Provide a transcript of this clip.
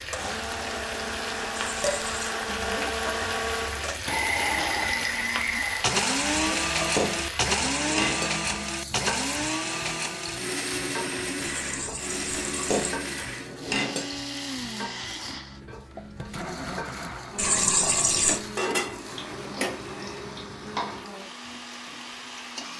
(no speech)